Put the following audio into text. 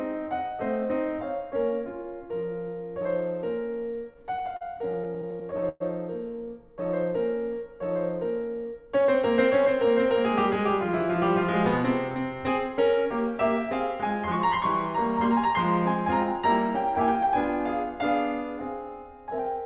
(no speech)